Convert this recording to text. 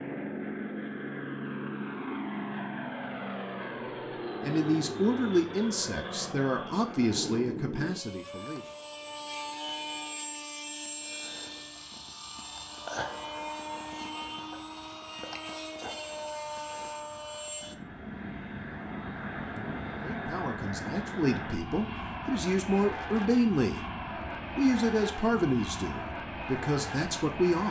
And in these orderly insects, there are obviously a capacity for leap. Great power comes naturally to people. It is used more urbanely. We use it as parvenus do, because that's what we are.